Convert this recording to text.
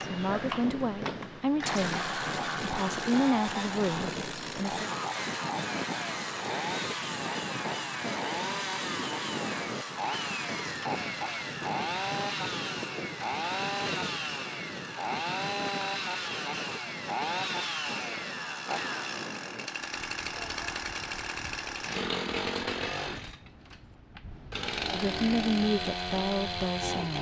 So Margaret went away, and returned, and passed in and out of the room in a very Griffin never moved that far off dull sound.